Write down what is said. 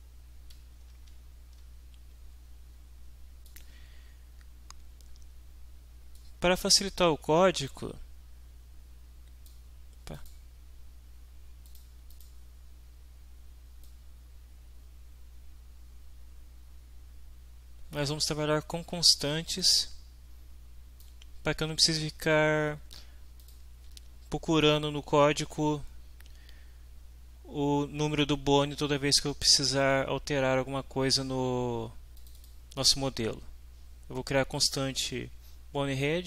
Para facilitar o código, nós vamos trabalhar com constantes para que eu não precise ficar procurando no código o número do bônus toda vez que eu precisar alterar alguma coisa no nosso modelo. Eu vou criar a constante bonehead